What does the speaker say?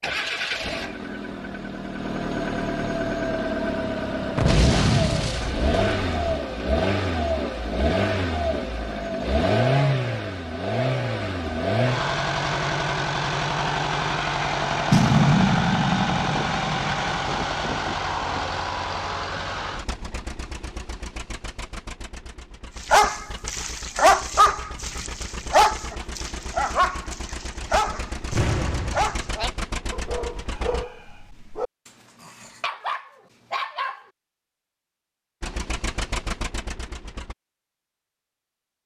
(no speech)